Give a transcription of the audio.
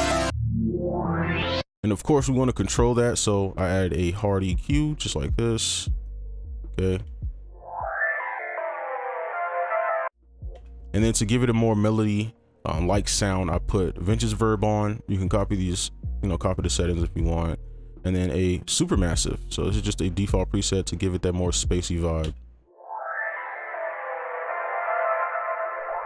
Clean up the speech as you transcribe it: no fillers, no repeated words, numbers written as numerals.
And of course we want to control that, so I add a hard EQ just like this. Okay. And then to give it a more melody like sound, I put Vintage Verb on. You can copy these, copy the settings if you want. And then a Supermassive. So this is just a default preset to give it that more spacey vibe.